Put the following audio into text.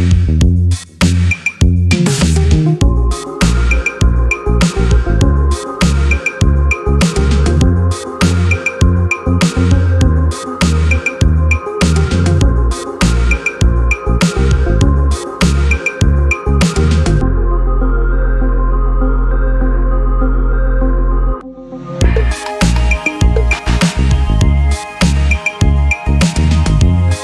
(no speech)